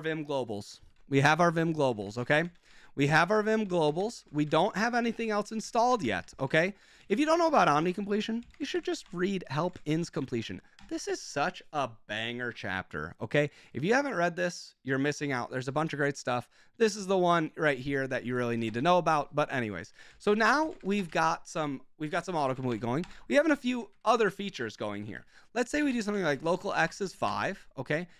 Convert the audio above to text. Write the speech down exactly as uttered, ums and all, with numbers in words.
Vim globals. We have our Vim globals, okay? We have our Vim globals. We don't have anything else installed yet, okay? If you don't know about Omni completion, you should just read Help Ins Completion. This is such a banger chapter, okay? If you haven't read this, you're missing out. There's a bunch of great stuff. This is the one right here that you really need to know about. But anyways, so now we've got some we've got some autocomplete going. We have a few other features going here. Let's say we do something like local X is five, okay?